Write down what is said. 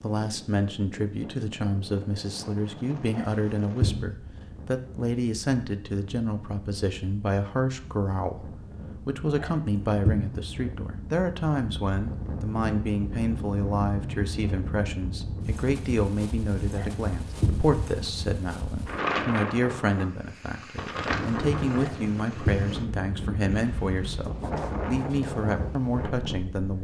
The last mentioned tribute to the charms of Mrs. Sliderskew being uttered in a whisper, that lady assented to the general proposition by a harsh growl, which was accompanied by a ring at the street door. There are times when, the mind being painfully alive to receive impressions, a great deal may be noted at a glance. "Report this," said Madeline, "to my dear friend and benefactor, and taking with you my prayers and thanks for him and for yourself, leave me forever more touching than the